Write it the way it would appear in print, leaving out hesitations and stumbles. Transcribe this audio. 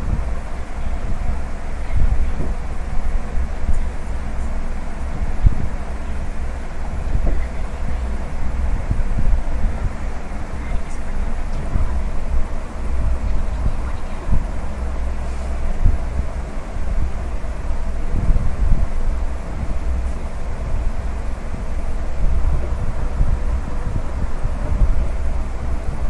(no speech)